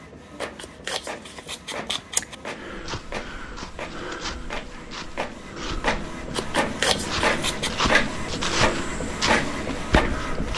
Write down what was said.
(no speech)